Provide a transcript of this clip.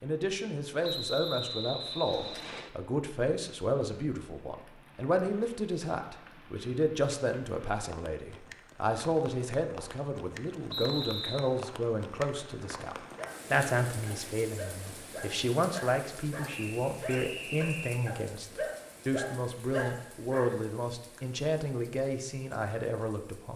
In addition, his face was almost without flaw, a good face as well as a beautiful one. And when he lifted his hat, which he did just then to a passing lady, I saw that his head was covered with little golden curls growing close to the scalp. That's Anthony's feeling. If she once likes people, she won't fear anything against them. It was the most brilliant, worldly, most enchantingly gay scene I had ever looked upon.